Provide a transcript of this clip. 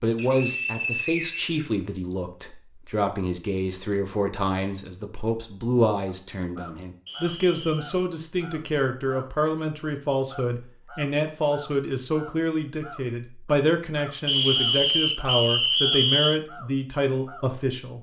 but it was at the face chiefly that he looked, dropping his gaze 3 or 4 times as the Pope's blue eyes turned on him. This gives them so distinct a character of parliamentary falsehood, and that falsehood is so clearly dictated by their connection with executive power that they merit the title official.